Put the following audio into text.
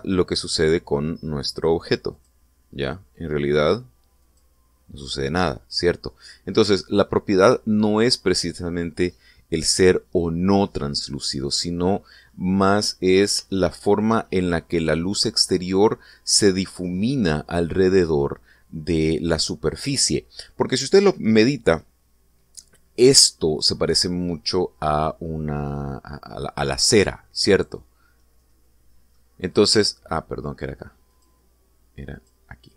lo que sucede con nuestro objeto. ¿Ya? En realidad no sucede nada, ¿cierto? Entonces, la propiedad no es precisamente el ser o no translúcido, sino más es la forma en la que la luz exterior se difumina alrededor de la superficie. Porque si usted lo medita, esto se parece mucho a la cera, ¿cierto? Entonces, perdón, que era acá. Era aquí.